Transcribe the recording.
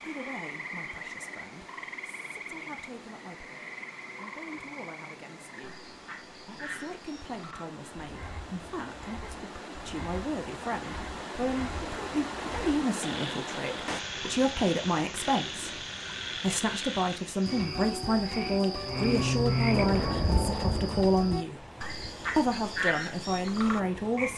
Either way, my precious friend, since I have taken up my pen, I'm going to war I have against you. I have a slight complaint I must make. In fact, I must reproach you, my worthy friend, for an apparently very innocent little trick which you have played at my expense. I snatched a bite of something, embraced my little boy, reassured my wife, and set off to call on you. Ever have done if I enumerate all the